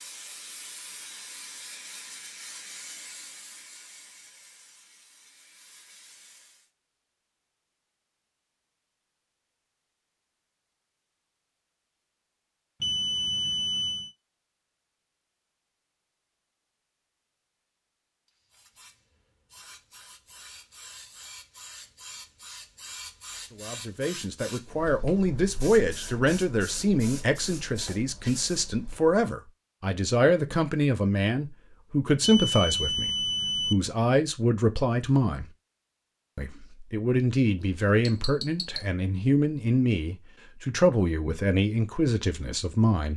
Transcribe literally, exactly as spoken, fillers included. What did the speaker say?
Observations that require only this voyage to render their seeming eccentricities consistent forever. I desire the company of a man who could sympathize with me, whose eyes would reply to mine. It would indeed be very impertinent and inhuman in me to trouble you with any inquisitiveness of mine.